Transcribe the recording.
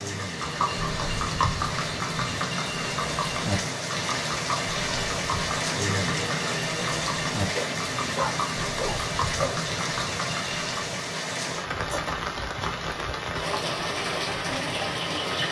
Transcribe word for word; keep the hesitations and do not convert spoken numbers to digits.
(no speech)